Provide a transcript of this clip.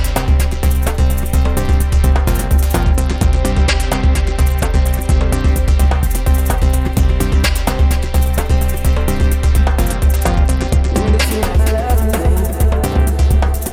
(no speech)